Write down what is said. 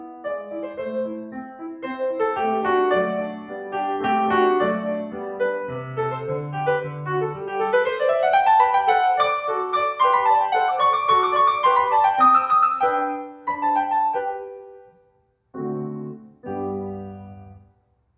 (no speech)